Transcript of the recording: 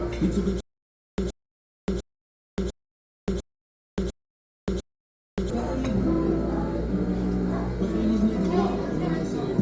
(no speech)